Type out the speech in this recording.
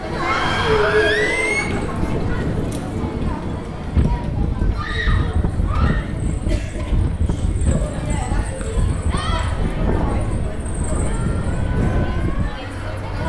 (no speech)